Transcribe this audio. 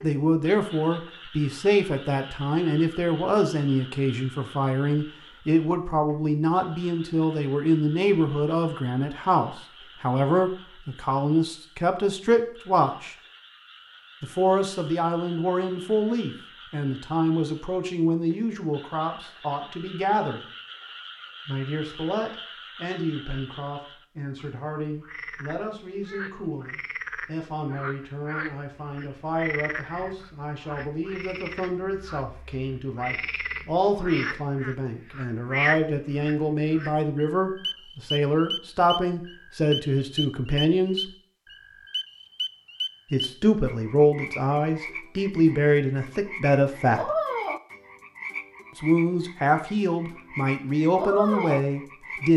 They would therefore be safe at that time, and if there was any occasion for firing, it would probably not be until they were in the neighborhood of Granite House. However, the colonists kept a strict watch. The forests of the island were in full leaf, and the time was approaching when the usual crops ought to be gathered. "My dear Spilett, and you, Pencroft," answered Harding, "let us reason coolly. If on my return I find a fire at the house, I shall believe that the thunder itself came to light." All three climbed the bank and arrived at the angle made by the river. The sailor, stopping, said to his two companions. It stupidly rolled its eyes, deeply buried in a thick bed of fat. Its wounds, half healed, might reopen on the way,